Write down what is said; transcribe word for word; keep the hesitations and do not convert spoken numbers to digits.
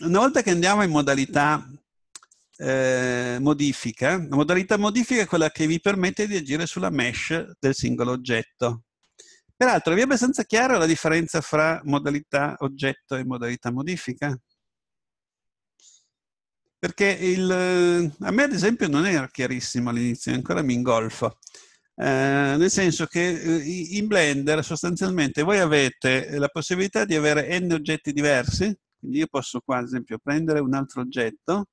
una volta che andiamo in modalità eh, modifica, la modalità modifica è quella che vi permette di agire sulla mesh del singolo oggetto. Peraltro, vi è abbastanza chiara la differenza fra modalità oggetto e modalità modifica? Perché il, a me, ad esempio, non era chiarissimo all'inizio, ancora mi ingolfo. Eh, nel senso che in Blender, sostanzialmente, voi avete la possibilità di avere n oggetti diversi. Quindi io posso qua, ad esempio, prendere un altro oggetto